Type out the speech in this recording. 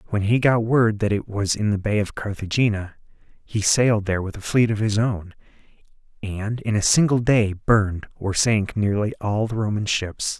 When he got word that it was in the Bay of Carthagena, he sailed there with a fleet of his own, and in a single day burned or sank nearly all the Roman ships.